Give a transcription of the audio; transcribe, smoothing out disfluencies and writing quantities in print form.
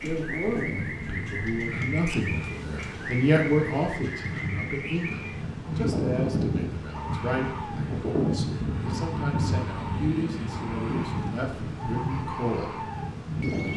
There were people who were nothing over there, and yet were offered to them up in England, just as to make the balance, right? Like goals. They sometimes sent out beauties and celebrities who left with written coal.